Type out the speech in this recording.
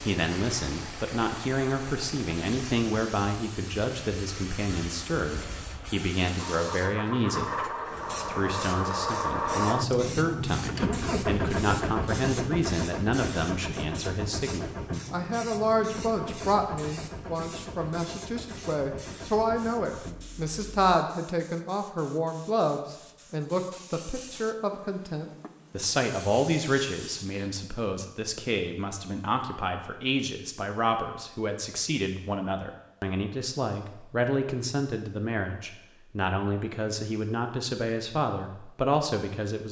He then listened, but not hearing or perceiving anything whereby he could judge that his companions stirred, he began to grow very uneasy, threw stones a second, and also a third time, and could not comprehend the reason that none of them should answer his signal. I had a large bunch brought me once from Massachusetts way, so I know it. Mrs. Todd had taken off her warm gloves and looked the picture of content. The sight of all these riches made him suppose that this cave must have been occupied for ages by robbers who had succeeded one another. Any dislike, readily consented to the marriage, not only because he would not disobey his father, but also because it was